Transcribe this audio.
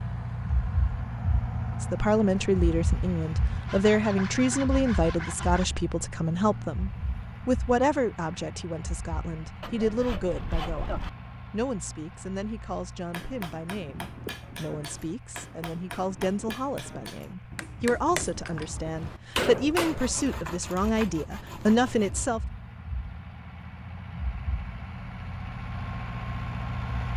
The parliamentary leaders in England of their having treasonably invited the Scottish people to come and help them. With whatever object he went to Scotland, he did little good by going. No one speaks, and then he calls John Pym by name. No one speaks, and then he calls Denzil Hollis by name. You are also to understand that even in pursuit of this wrong idea, enough in itself